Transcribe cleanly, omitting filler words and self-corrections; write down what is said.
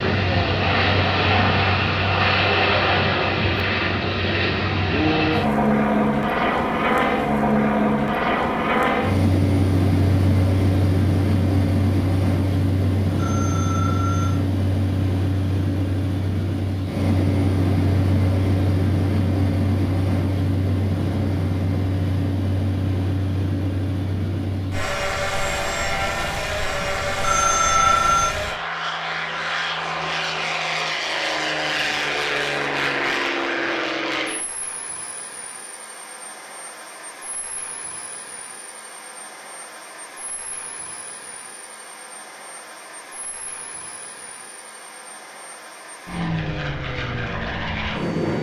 (no speech)